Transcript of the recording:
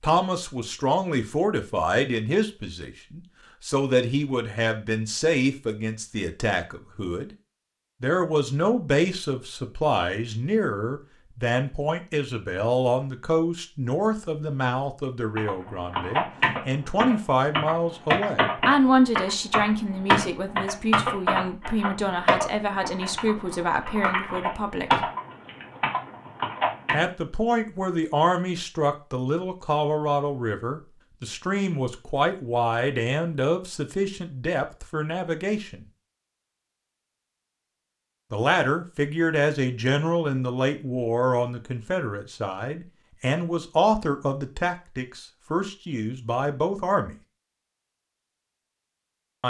Thomas was strongly fortified in his position so that he would have been safe against the attack of Hood. There was no base of supplies nearer than Point Isabel on the coast north of the mouth of the Rio Grande and 25 miles away. Anne wondered as she drank in the music whether this beautiful young prima donna had ever had any scruples about appearing before the public. At the point where the army struck the Little Colorado River, the stream was quite wide and of sufficient depth for navigation. The latter figured as a general in the late war on the Confederate side and was author of the tactics first used by both armies.